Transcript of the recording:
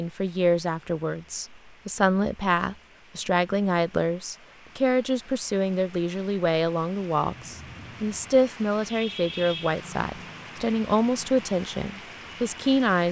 for years afterwards. The sunlit path, the straggling idlers, the carriages pursuing their leisurely way along the walks, and the stiff military figure of Whiteside, standing almost to attention, his keen eyes